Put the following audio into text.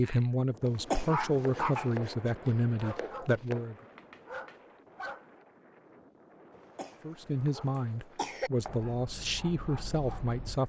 gave him one of those partial recoveries of equanimity that were first in his mind was the loss she herself might suffer.